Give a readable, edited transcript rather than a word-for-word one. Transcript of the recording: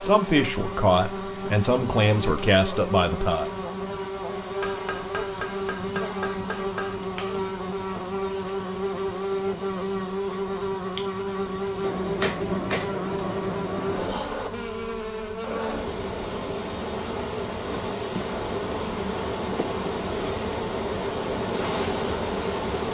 Some fish were caught, and some clams were cast up by the tide.